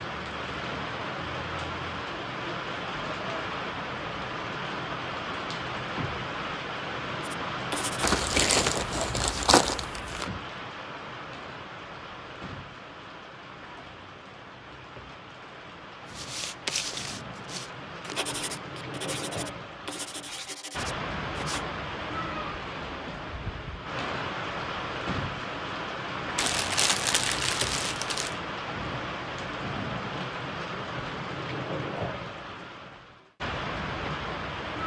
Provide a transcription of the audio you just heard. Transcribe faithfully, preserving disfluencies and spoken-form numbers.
(no speech)